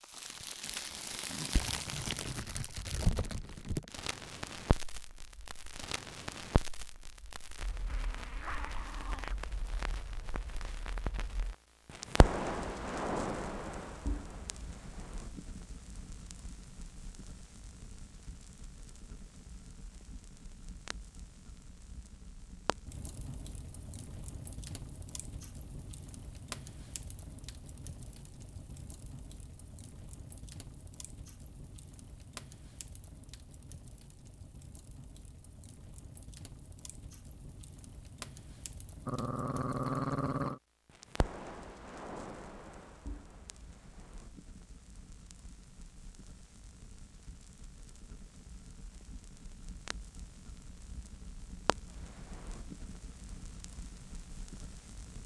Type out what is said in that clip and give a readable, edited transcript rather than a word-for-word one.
(no speech)